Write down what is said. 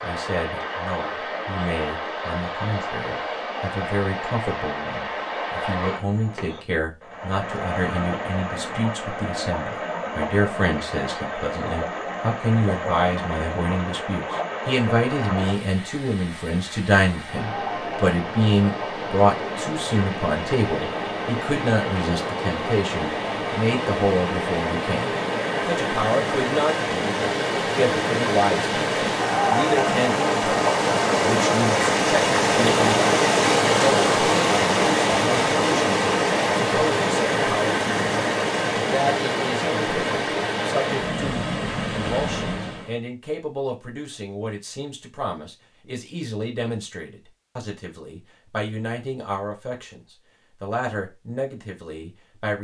I said, "No, you may, on the contrary, have a very comfortable one, if you will only take care not to enter into any disputes with the assembly." "My dear friend," says he pleasantly, "how can you advise my avoiding disputes?" He invited me and 2 women friends to dine with him, but it being brought too soon upon table, he could not resist the temptation, and ate the whole before we came. Such a power could not be kept from the wise man, neither can he, which needs checked in the that it is subject to convulsions and incapable of producing what it seems to promise is easily demonstrated positively by uniting our affections, the latter negatively by